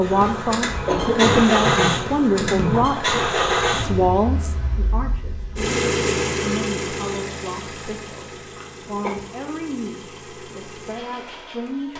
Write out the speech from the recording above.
A waterfall, he opened out these wonderful grottos, walls, and arches, many colored rock crystals, while in every niche were spread out strange